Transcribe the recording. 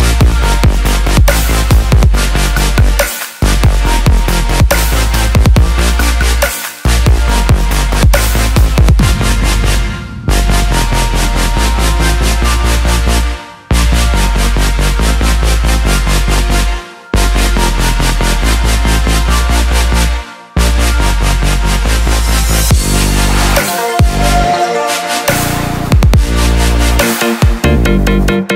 (no speech)